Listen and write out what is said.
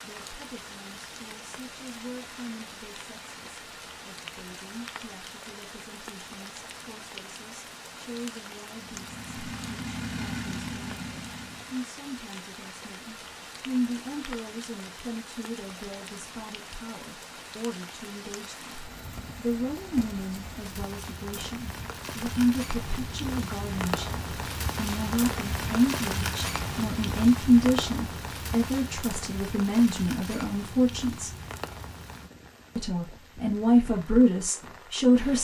Their predecessors such as were common to both sexes, as bathing, theatrical representations, horse races, shows of wild beasts, and sometimes against men, whom the emperors in the plenitude of their despotic power ordered to engage them. The Roman woman, as well as the Grecian, were under perpetual guardianship, and never in any age, nor in any condition, ever trusted with the management of their own fortunes. And wife of Brutus showed her